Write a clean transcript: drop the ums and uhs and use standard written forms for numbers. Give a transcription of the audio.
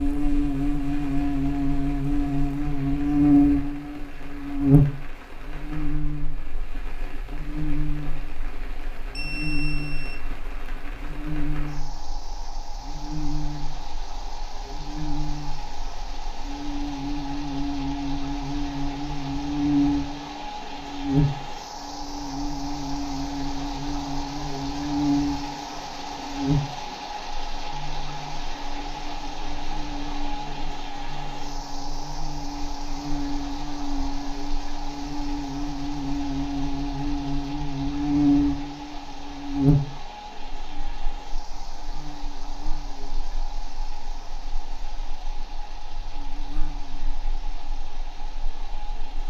(no speech)